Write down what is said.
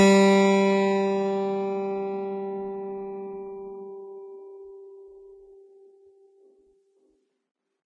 (no speech)